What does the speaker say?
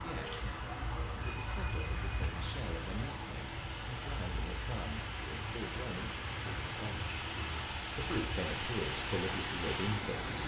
The fruit bear appears full of little red insects.